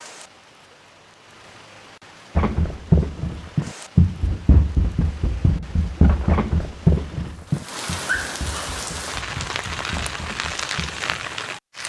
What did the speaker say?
(no speech)